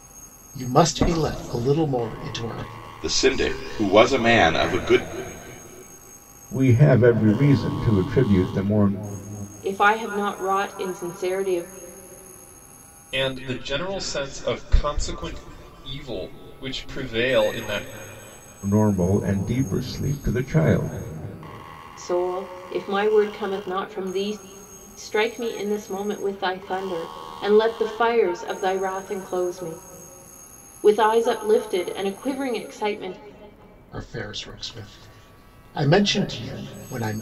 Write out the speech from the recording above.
You must be let a little more into our... The syndic, who was a man of a good... We have every reason to attribute the more... If I have not wrought in sincerity of... And the general sense of consequent evil which prevail in that... normal and deeper sleep to the child. Soul, if my word cometh not from thee, strike me in this moment with thy thunder, and let the fires of thy wrath enclose me. With eyes uplifted and a quivering excitement... Our fairest Rooksmith, I mentioned to you when I